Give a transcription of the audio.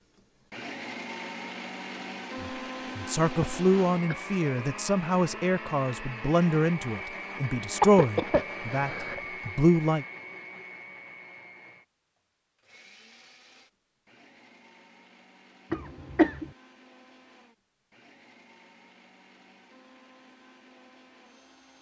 And Sarka flew on in fear that somehow his air cars would blunder into it and be destroyed. That blue light.